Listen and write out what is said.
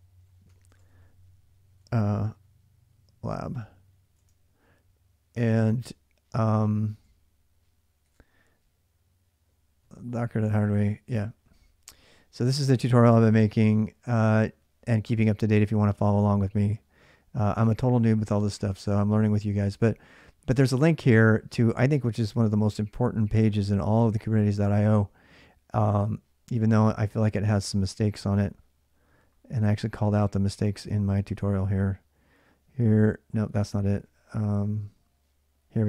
lab. And Docker.hardware, yeah. So this is the tutorial I've been making and keeping up to date if you want to follow along with me. I'm a total noob with all this stuff, so I'm learning with you guys. But there's a link here to, I think, which is one of the most important pages in all of the Kubernetes.io, even though I feel like it has some mistakes on it. And I actually called out the mistakes in my tutorial here. No, that's not it. Here we